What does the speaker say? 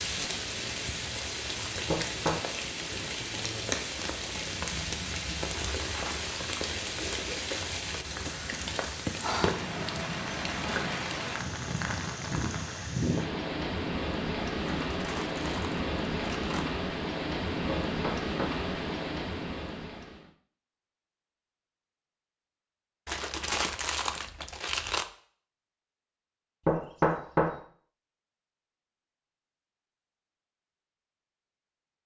(no speech)